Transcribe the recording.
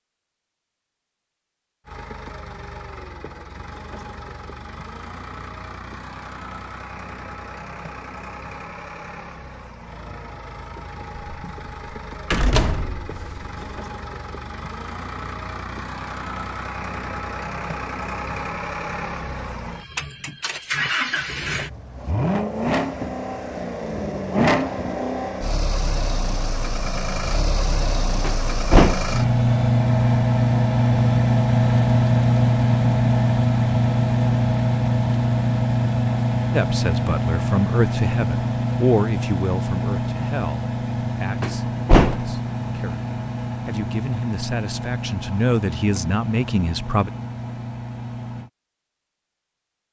Says Butler, from earth to heaven, or, if you will, from earth to hell. Acts, words, character. Have you given him the satisfaction to know that he is not making his